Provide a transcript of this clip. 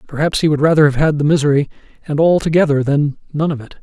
Perhaps he would rather have had the misery and all together than none of it.